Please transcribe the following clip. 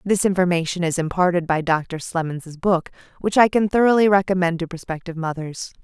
This information is imparted by Dr. Slemons' book, which I can thoroughly recommend to prospective mothers.